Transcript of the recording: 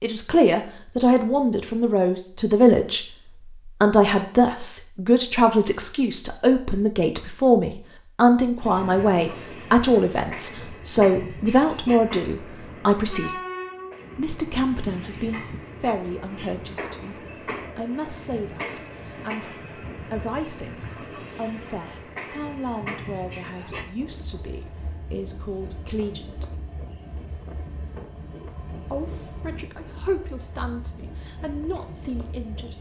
It was clear that I had wandered from the road to the village, and I had thus good traveller's excuse to open the gate before me, and inquire my way, at all events, so, without more ado, I proceeded. Mr. Camperdown has been very uncourteous to me, I must say that, and, as I think, unfair. Townland where the house used to be is called Collegiate. Oh, Frederick, I hope you'll stand to me and not see me injured.